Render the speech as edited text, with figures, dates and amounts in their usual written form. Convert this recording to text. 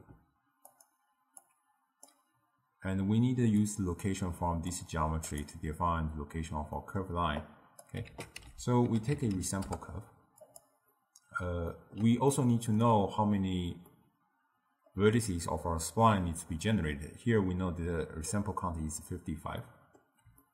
And we need to use the location from this geometry to define the location of our curved line. Okay, so we take a resample curve. We also need to know how many vertices of our spline needs to be generated. Here we know the resample count is 55.